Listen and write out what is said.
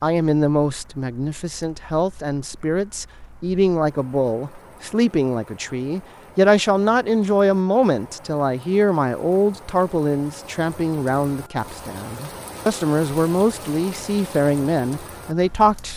I am in the most magnificent health and spirits, eating like a bull, sleeping like a tree, yet I shall not enjoy a moment till I hear my old tarpaulins tramping round the capstan. Customers were mostly seafaring men, and they talked